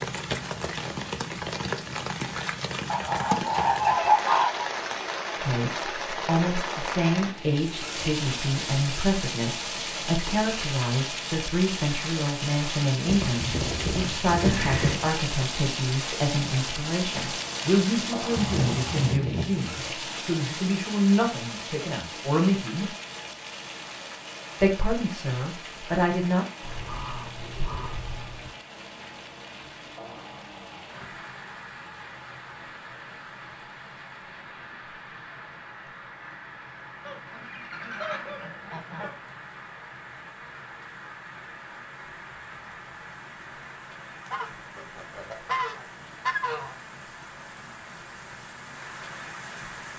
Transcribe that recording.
Almost the same age, dignity, and impressiveness as characterized the 3-century-old mansion in England, which Simon Paget's architect had used as an inspiration. Will you superintend assembly of machines, so that you can be sure nothing is taken out or omitted? Beg pardon, sir, but I did not...